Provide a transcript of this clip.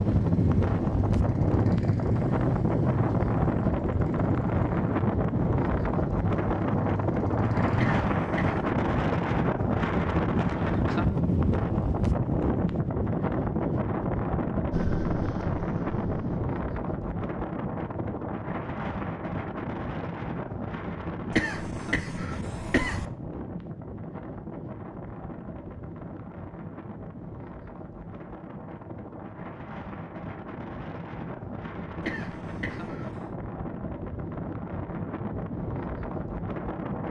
(no speech)